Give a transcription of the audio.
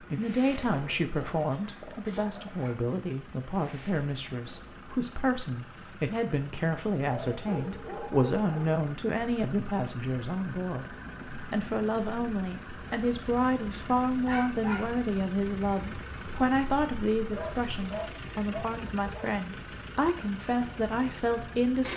In the daytime she performed, to the best of her ability, the part of their mistress, whose person, it had been carefully ascertained, was unknown to any of the passengers on board, and for love only, and his bride was far more than worthy of his love. When I thought of these expressions on the part of my friend, I confess that I felt indescribable